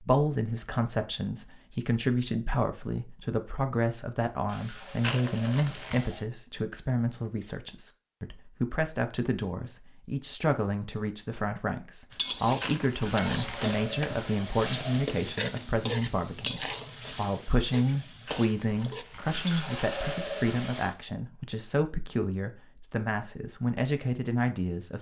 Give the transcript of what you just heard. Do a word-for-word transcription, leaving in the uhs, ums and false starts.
Bold in his conceptions, he contributed powerfully to the progress of that arm and gave an immense impetus to experimental researches, who pressed up to the doors, each struggling to reach the front ranks, all eager to learn the nature of the important communication of President Barbicane, while pushing, squeezing, crushing with that perfect freedom of action which is so peculiar to the masses when educated in ideas of